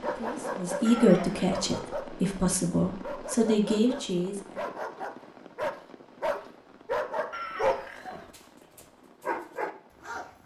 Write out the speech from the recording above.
Chase was eager to catch it, if possible, so they gave Chase